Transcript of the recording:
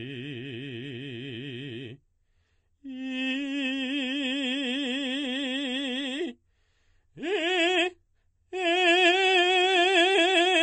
(no speech)